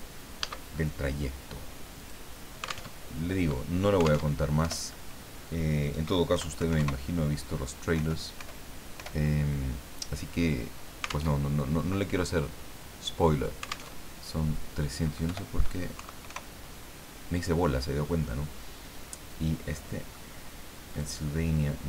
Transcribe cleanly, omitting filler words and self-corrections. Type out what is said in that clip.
del trayecto. Le digo, no le voy a contar más. En todo caso, usted, me imagino, ha visto los trailers, así que pues no le quiero hacer spoiler. Son 300, yo no sé por qué me hice bola, se dio cuenta, ¿no? Y Pennsylvania